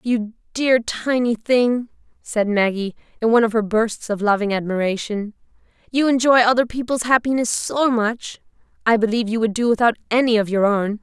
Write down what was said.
"You dear tiny thing," said Maggie in one of her bursts of loving admiration. "You enjoy other people's happiness so much. I believe you would do without any of your own."